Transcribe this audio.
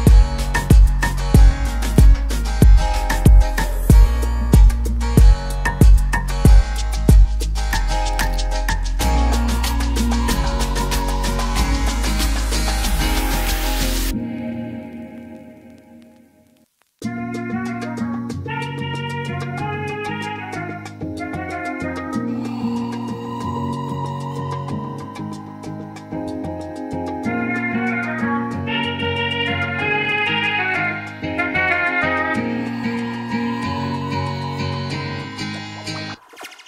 (no speech)